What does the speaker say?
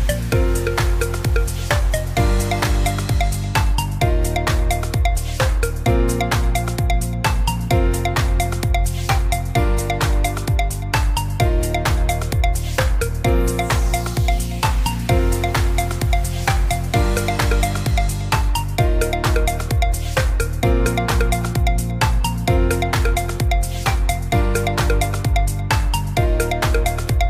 (no speech)